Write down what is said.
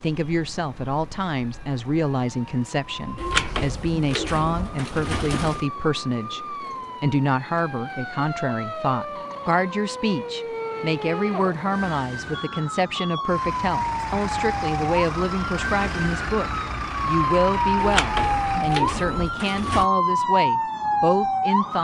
Think of yourself at all times as realizing conception, as being a strong and perfectly healthy personage, and do not harbor a contrary thought. Guard your speech. Make every word harmonize with the conception of perfect health. Follow strictly the way of living prescribed in this book. You will be well, and you certainly can follow this way, both in thought